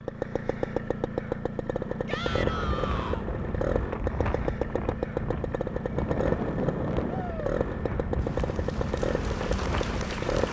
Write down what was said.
(no speech)